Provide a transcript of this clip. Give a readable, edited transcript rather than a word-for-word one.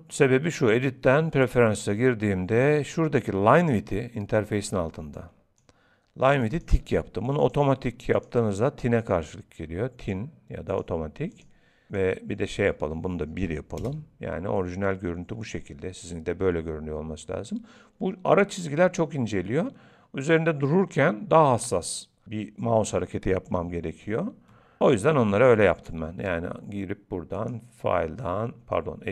Sebebi şu, Edit'ten Preference'e girdiğimde şuradaki Line Width'i interfeysin altında. Line Width'i tik yaptım. Bunu otomatik yaptığınızda tin'e karşılık geliyor. Tin ya da otomatik. Ve bir de şey yapalım, bunu da 1 yapalım. Yani orijinal görüntü bu şekilde. Sizin de böyle görünüyor olması lazım. Bu ara çizgiler çok inceliyor. Üzerinde dururken daha hassas bir mouse hareketi yapmam gerekiyor. O yüzden onları öyle yaptım ben. Yani girip buradan, File'dan,